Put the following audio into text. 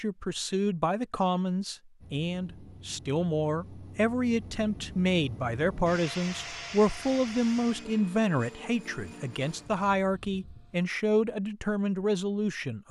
after pursued by the Commons, and, still more, every attempt made by their partisans were full of the most inveterate hatred against the hierarchy and showed a determined resolution